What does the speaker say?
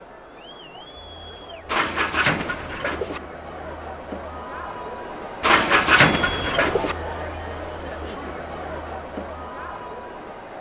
(no speech)